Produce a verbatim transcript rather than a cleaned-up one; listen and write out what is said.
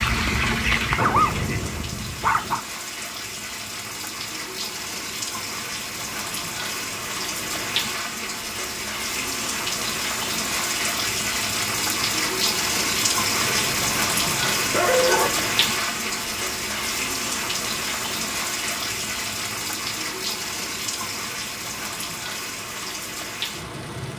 (no speech)